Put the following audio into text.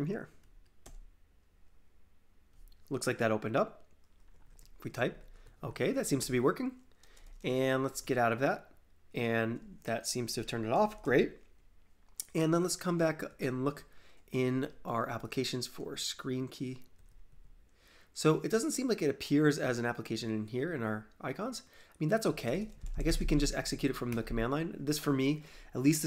from here. Looks like that opened up. If we type, okay, that seems to be working. And let's get out of that. And that seems to have turned it off. Great. And then let's come back and look in our applications for screen key. So it doesn't seem like it appears as an application in here in our icons. I mean, that's okay. I guess we can just execute it from the command line. This, for me, at least